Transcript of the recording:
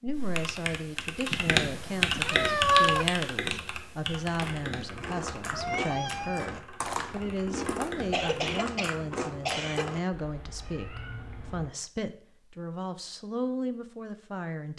Numerous are the traditionary accounts of his peculiarities, of his odd manners and customs, which I have heard, but it is only of the one little incident that I am now going to speak. On the spit, to revolve slowly before the fire